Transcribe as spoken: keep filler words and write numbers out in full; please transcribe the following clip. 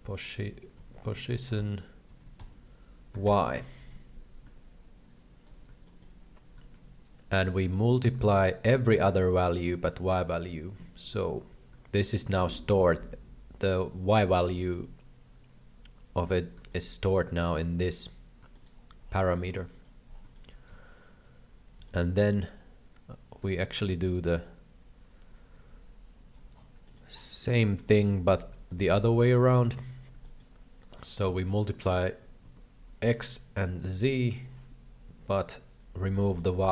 Position Y. And we multiply every other value but Y value. So this is now stored. The Y value of it is stored now in this parameter. And then we actually do the same thing but the other way around. So we multiply X and Z but remove the Y.